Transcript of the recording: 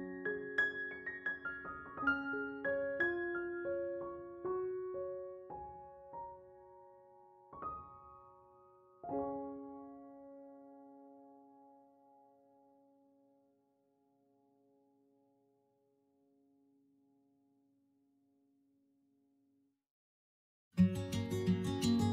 (no speech)